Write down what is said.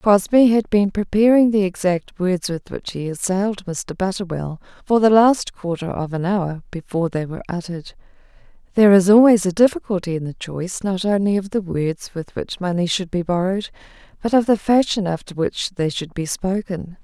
Crosby had been preparing the exact words with which he assailed Mr. Butterwell for the last quarter of an hour before they were uttered. There is always a difficulty in the choice, not only of the words with which money should be borrowed, but of the fashion after which they should be spoken.